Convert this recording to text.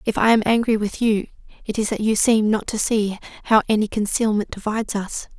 If I am angry with you, it is that you seem not to see how any concealment divides us.